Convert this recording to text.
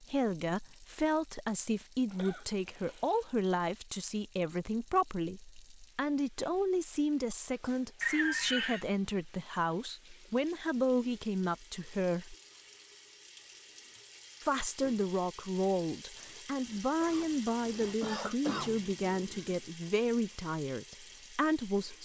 Helga felt as if it would take her all her life to see everything properly, and it only seemed a second since she had entered the house when Habougi came up to her. Faster the rock rolled, and by the little creature began to get very tired, and was